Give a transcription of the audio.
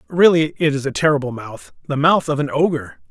Really, it is a terrible mouth, the mouth of an ogre.